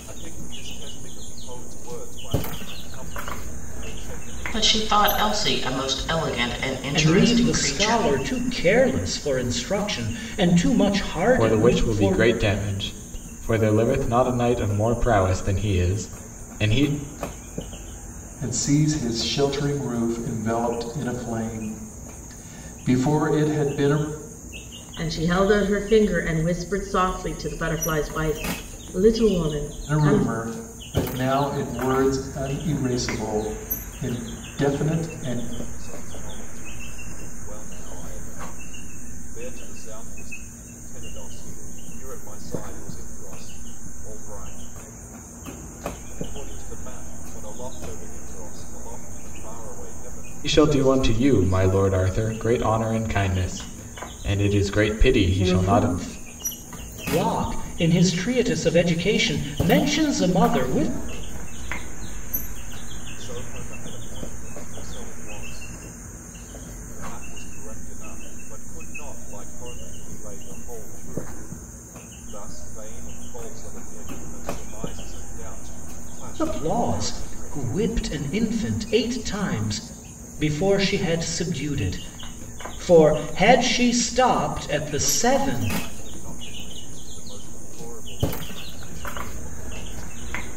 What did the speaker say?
But she thought Elsie a most elegant and interesting creature. And leave the scholar too careless for instruction, and too much hardened. For the which will be great damage. For there liveth not a knight of more prowess than he is, and sees his sheltering roof enveloped in a flame. Before it had been And she held out her finger and whispered softly to the butterfly's wife, "Little woman." A rumor, but now in words unerasable, indefinite and He shall do unto you, my lord Arthur, great honor and kindness, and it is great pity he shall not have. Locke, in his treatise of education, mentions a mother with applause, who whipped an infant 8 times before she had subdued it. For had she stopped at the 7th,